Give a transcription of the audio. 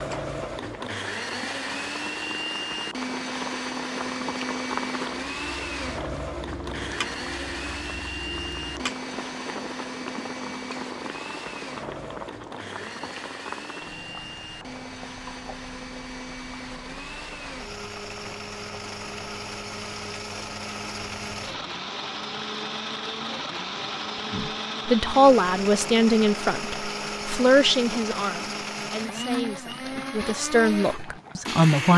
The tall lad was standing in front, flourishing his arm and saying something with a stern look. On the